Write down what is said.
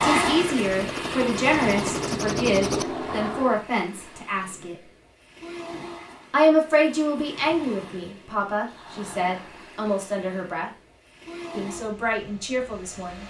'Tis easier for the generous to forgive than for offense to ask it. I am afraid you will be angry with me, Papa, she said, almost under her breath. Being so bright and cheerful this morning.